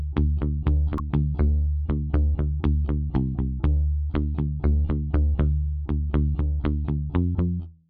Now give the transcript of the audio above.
(no speech)